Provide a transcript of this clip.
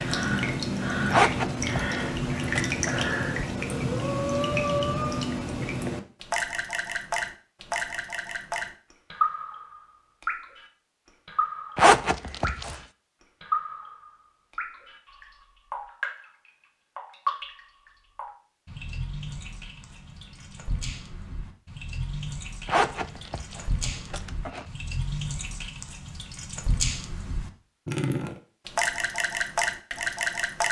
(no speech)